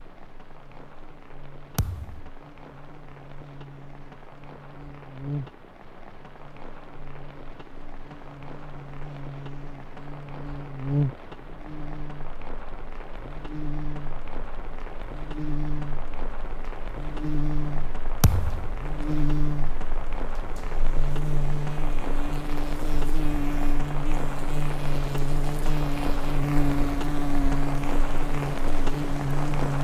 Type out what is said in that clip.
(no speech)